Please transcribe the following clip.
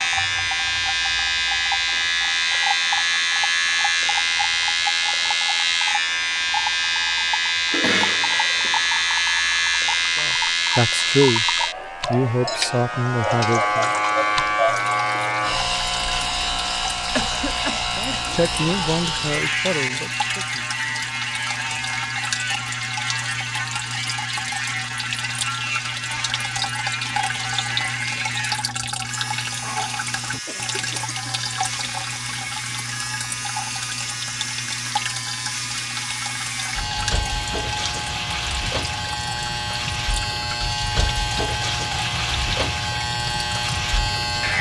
That's true. You hope Satan will have it. Technique wonderful photo, but